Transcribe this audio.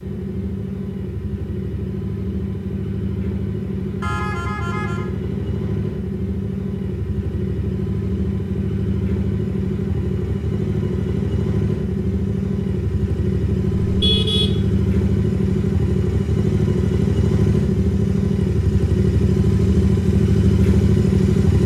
(no speech)